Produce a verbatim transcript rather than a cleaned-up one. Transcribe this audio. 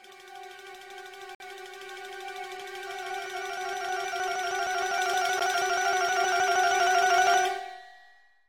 (no speech)